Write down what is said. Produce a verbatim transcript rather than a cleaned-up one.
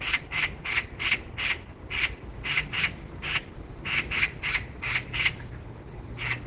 (no speech)